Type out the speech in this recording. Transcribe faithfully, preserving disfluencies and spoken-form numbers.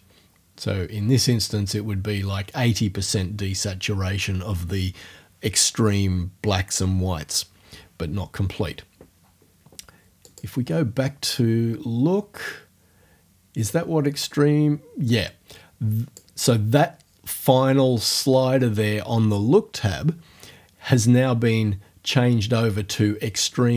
So in this instance, it would be like eighty percent desaturation of the extreme blacks and whites, but not complete. If we go back to look, is that what extreme? Yeah. So that final slider there on the look tab has now been changed over to extreme